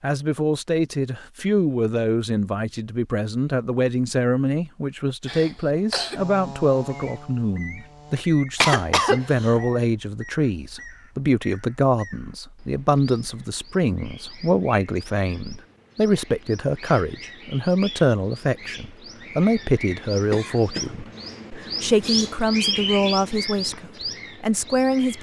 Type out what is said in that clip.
As before stated, few were those invited to be present at the wedding ceremony, which was to take place about 12 o'clock noon. The huge size and venerable age of the trees, the beauty of the gardens, the abundance of the springs were widely famed. They respected her courage and her maternal affection, and they pitied her ill fortune. Shaking the crumbs of the roll off his waistcoat, and squaring his